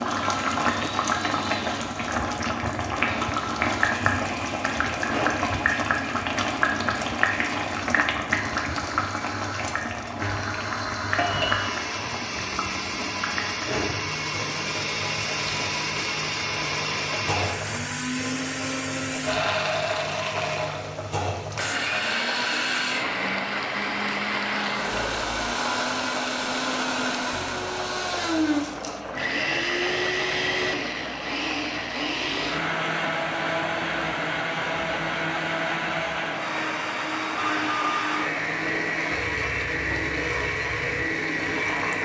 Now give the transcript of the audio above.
(no speech)